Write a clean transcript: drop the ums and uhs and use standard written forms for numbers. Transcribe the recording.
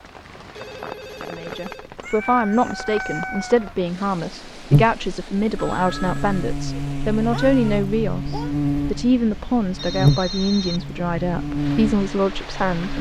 Major. For if I am not mistaken, instead of being harmless, the Gauchos are formidable out-and-out bandits. There were not only no rios, but even the ponds dug out by the Indians were dried up. These in his lordship's hand,